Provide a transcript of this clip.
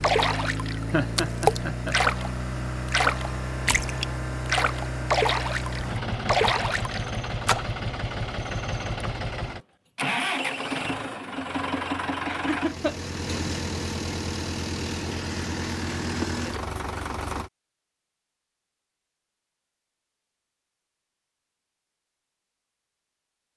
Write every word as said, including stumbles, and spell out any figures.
(no speech)